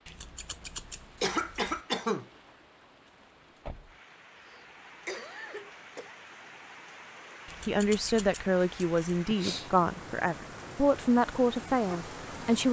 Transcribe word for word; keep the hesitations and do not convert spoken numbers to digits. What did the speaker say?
He understood that Curlicue was indeed gone forever. Support from that quarter failed, and she